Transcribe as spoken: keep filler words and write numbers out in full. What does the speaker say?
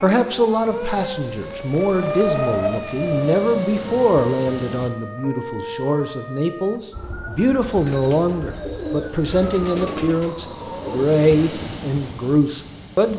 Perhaps a lot of passengers, more dismal looking, never before landed on the beautiful shores of Naples. Beautiful no longer, but presenting an appearance gray and gruesome. But